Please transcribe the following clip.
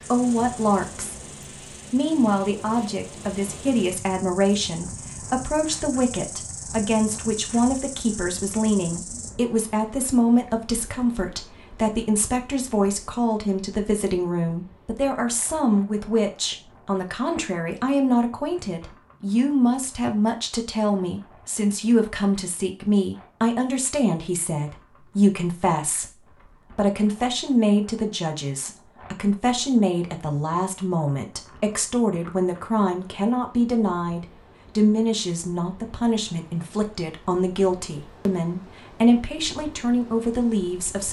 Oh, what larks! Meanwhile, the object of this hideous admiration approached the wicket against which one of the keepers was leaning. It was at this moment of discomfort that the inspector's voice called him to the visiting room. But there are some with which, on the contrary, I am not acquainted. You must have much to tell me, since you have come to seek me. I understand, he said. You confess. But a confession made to the judges, a confession made at the last moment, extorted when the crime cannot be denied, diminishes not the punishment inflicted on the guilty. And impatiently turning over the leaves of